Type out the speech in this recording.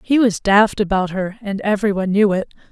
He was daft about her, and everyone knew it,